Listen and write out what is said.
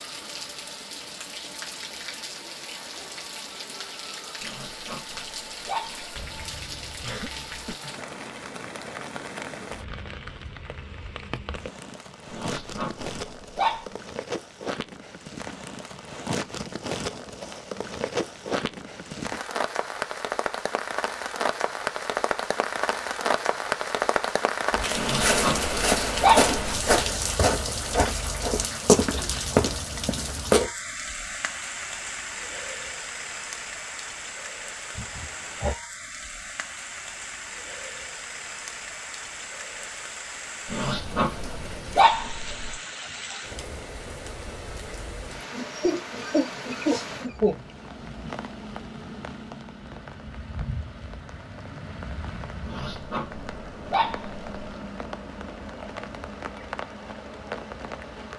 (no speech)